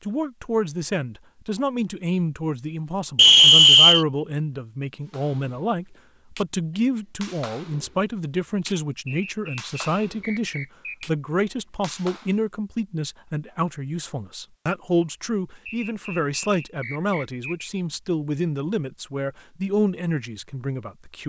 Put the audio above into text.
To work towards this end does not mean to aim towards the impossible and undesirable end of making all men alike, but to give to all, in spite of the differences which nature and society condition, the greatest possible inner completeness and outer usefulness. That holds true even for very slight abnormalities which seem still within the limits where the own energies can bring about the cure.